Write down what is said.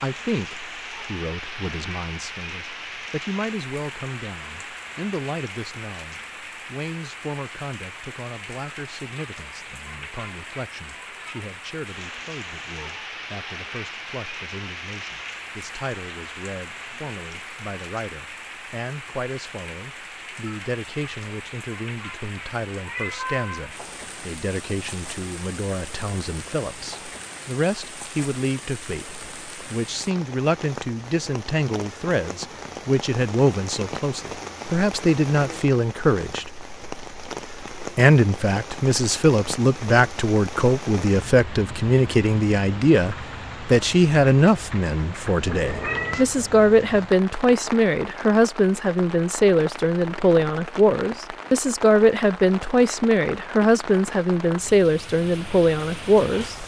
"I think," he wrote with his mind's finger, "that you might as well come down." In the light of this knowledge, Wayne's former conduct took on a blacker significance than, upon reflection, she had charitably clothed it with after the first flush of indignation. This title was read formally by the writer, and, quite as following, the dedication which intervened between title and first stanza, a dedication to Medora Townsend Phillips. The rest he would leave to fate, which seemed reluctant to disentangle threads which it had woven so closely. Perhaps they did not feel encouraged. And, in fact, Mrs. Phillips looked back toward Cope with the effect of communicating the idea that she had enough men for today. Mrs. Garbutt had been twice married, her husbands having been sailors during the Napoleonic Wars. Mrs. Garbutt had been twice married, her husbands having been sailors during the Napoleonic Wars.